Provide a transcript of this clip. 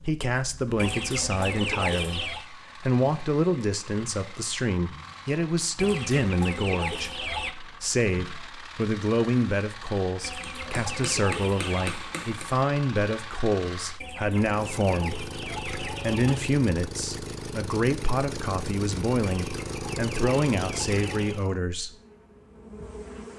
He cast the blankets aside entirely, and walked a little distance up the stream, yet it was still dim in the gorge, save where the glowing bed of coals cast a circle of light. A fine bed of coals had now formed, and in a few minutes a great pot of coffee was boiling and throwing out savory odors.